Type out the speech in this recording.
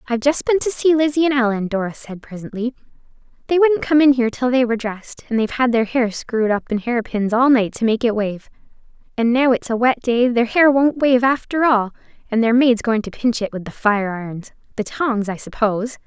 "I've just been to see Lizzie and Ellen," Doris said presently. "They wouldn't come in here till they were dressed, and they've had their hair screwed up in hairpins all night to make it wave. And now it's a wet day, their hair won't wave after all, and their maid's going to pinch it with the fire irons. The tongs, I suppose."